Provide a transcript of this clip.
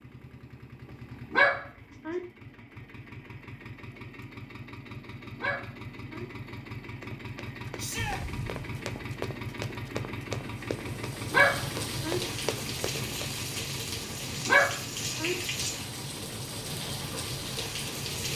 (no speech)